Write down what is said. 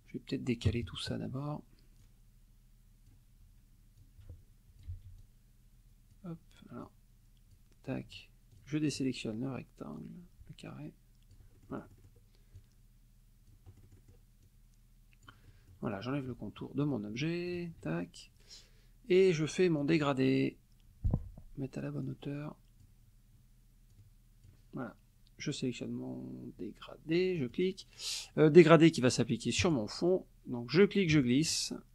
Je vais peut-être décaler tout ça d'abord. Hop, alors, tac, je désélectionne le rectangle, le carré, voilà. Voilà, j'enlève le contour de mon objet, tac, et je fais mon dégradé, mettre à la bonne hauteur, voilà. Je sélectionne mon dégradé, je clique, dégradé qui va s'appliquer sur mon fond, donc je clique, je glisse,